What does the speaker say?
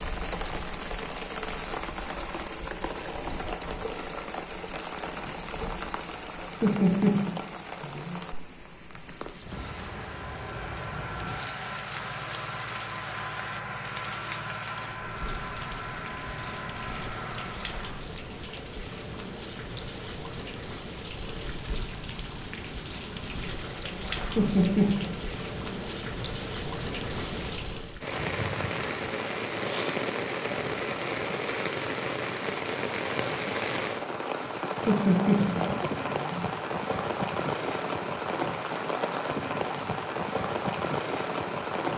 (no speech)